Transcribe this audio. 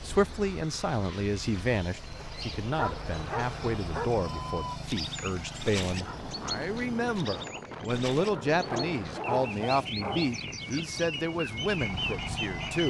Swiftly and silently as he vanished, he could not have been halfway to the door before the thief urged Phelan. I remember when the little Japanese called me off me beat, he said there was women crooks here too.